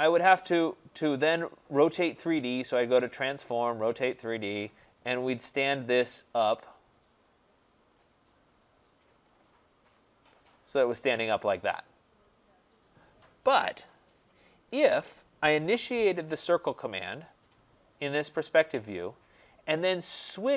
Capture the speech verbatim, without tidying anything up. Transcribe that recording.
I would have to, to then rotate three D, so I'd go to transform, rotate three D, and we'd stand this up so it was standing up like that. But if I initiated the circle command in this perspective view and then switched